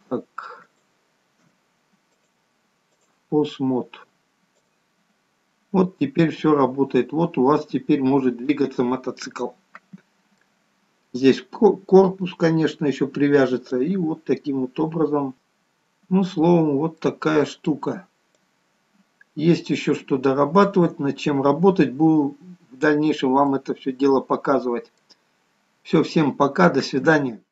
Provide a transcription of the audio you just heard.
Так. POS-мод. Вот теперь все работает. Вот у вас теперь может двигаться мотоцикл. Здесь корпус, конечно, еще привяжется. И вот таким вот образом. Ну, словом, вот такая штука. Есть еще что дорабатывать, над чем работать. Буду в дальнейшем вам это все дело показывать. Все, всем пока, до свидания.